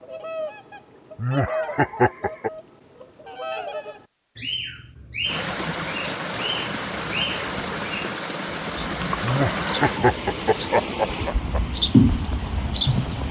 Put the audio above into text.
(no speech)